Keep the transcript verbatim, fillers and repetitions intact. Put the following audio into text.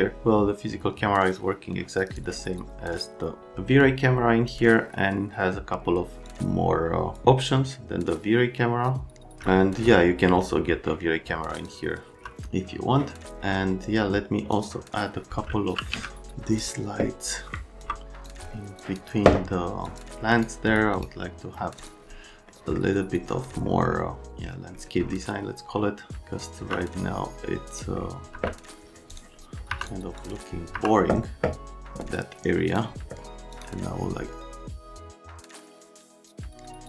Well, the physical camera is working exactly the same as the V-Ray camera in here, and has a couple of more uh, options than the V-Ray camera. And yeah, you can also get the V-Ray camera in here if you want. And yeah, let me also add a couple of these lights in between the plants there. I would like to have a little bit of more uh, yeah, landscape design, let's call it, because right now it's uh, kind of looking boring, that area, and I would like